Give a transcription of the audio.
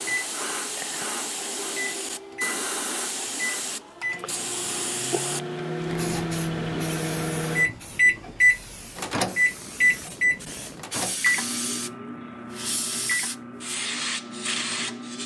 (no speech)